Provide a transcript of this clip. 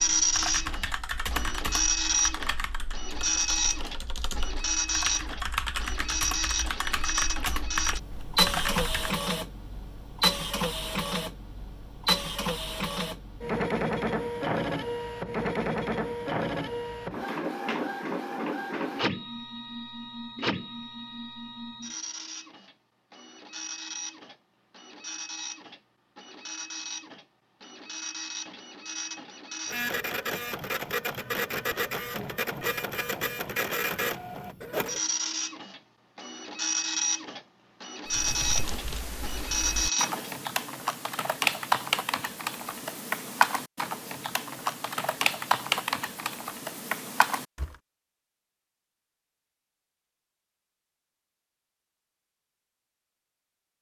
(no speech)